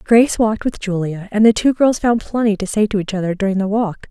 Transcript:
Grace walked with Julia, and the two girls found plenty to say to each other during the walk.